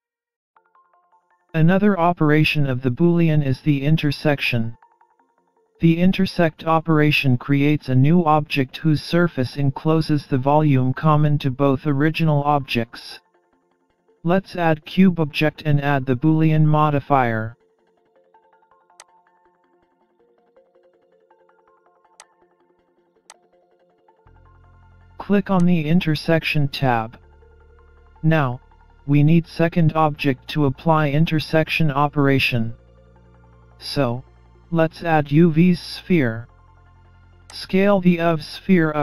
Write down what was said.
Another operation of the Boolean is the intersection. The intersect operation creates a new object whose surface encloses the volume common to both original objects. Let's add cube object and add the Boolean modifier. Click on the intersection tab. Now, we need second object to apply intersection operation. So, let's add UV's sphere. Scale the UV sphere up.